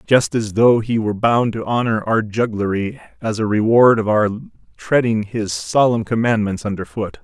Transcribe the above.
just as though he were bound to honor our jugglery as a reward of our treading his solemn commandments underfoot.